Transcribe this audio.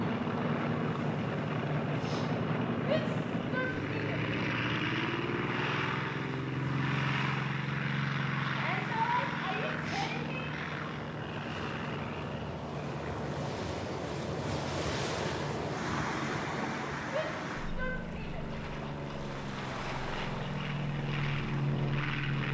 (no speech)